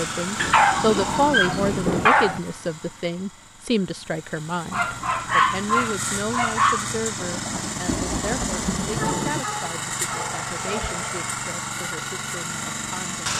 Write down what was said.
so the folly more than the wickedness of the thing seemed to strike her mind. But Henry was no nice observer, and was therefore completely satisfied with the disapprobation she expressed for her sister-in-law's conduct.